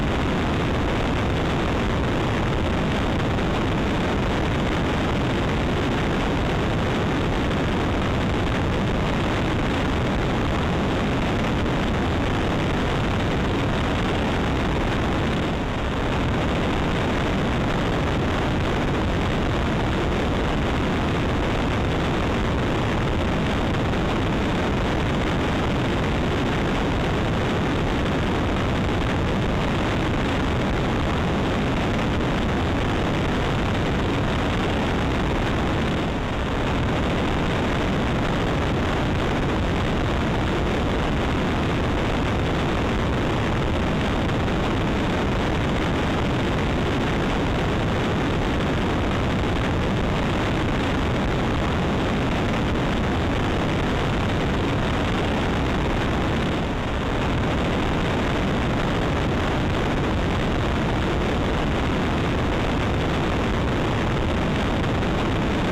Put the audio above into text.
(no speech)